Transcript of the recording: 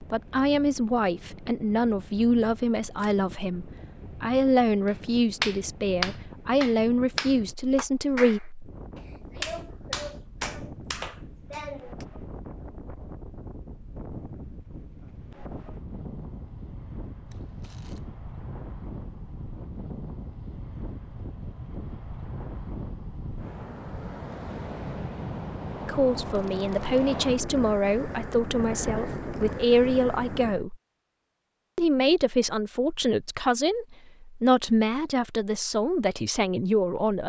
but I am his wife, and none of you love him as I love him. I alone refuse to despair. I alone refuse to listen to reason. Calls for me in the pony chase tomorrow, I thought to myself. With Ariel I go. He made of his unfortunate cousin? Not mad after the song that he sang in your honor?